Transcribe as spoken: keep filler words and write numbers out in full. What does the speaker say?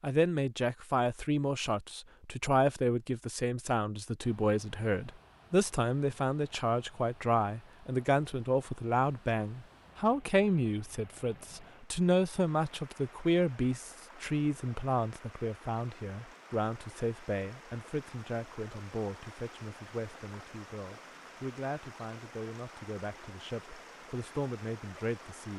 I then made Jack fire three more shots to try if they would give the same sound as the two boys had heard. This time they found their charge quite dry, and the guns went off with a loud bang. "How came you," said Fritz, "to know so much of the queer beasts, trees and plants that we have found here?" Round to Safe Bay, and Fritz and Jack went on board to fetch Missus West and her two girls, who were glad to find that they were not to go back to the ship, for the storm had made them dread the sea.